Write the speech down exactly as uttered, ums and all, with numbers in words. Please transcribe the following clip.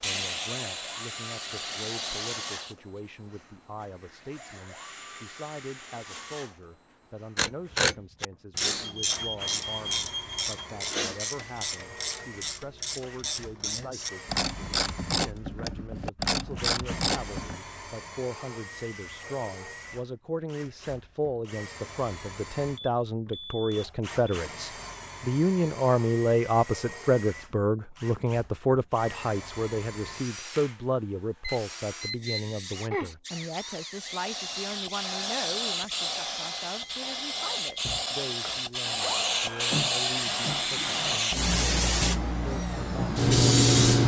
Daniel Grant, looking at this grave political situation with the eye of a statesman, decided, as a soldier, that under no circumstances would he withdraw the army, but that, whatever happened, he would press forward to a decisive victory. Sheridan's regiment of Pennsylvania cavalry, but four hundred sabres strong, was accordingly sent full against the front of the ten thousand victorious Confederates. The Union army lay opposite Fredericksburg, looking at the fortified heights where they had received so bloody a repulse at the beginning of the winter. And yet, as this light is the only one we know, we must trust ourselves till as we find it. Days he lingered, hearing Ali be taken in.